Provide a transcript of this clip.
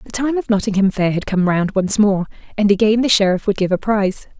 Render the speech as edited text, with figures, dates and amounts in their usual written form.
The time of Nottingham Fair had come round once more, and again the sheriff would give a prize.